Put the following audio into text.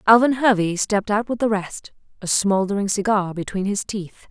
Alvin Hervey stepped out with the rest, a smouldering cigar between his teeth.